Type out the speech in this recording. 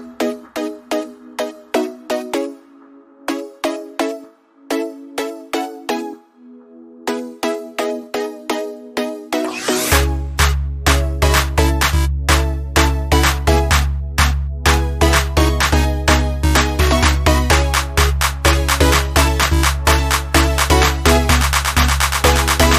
(no speech)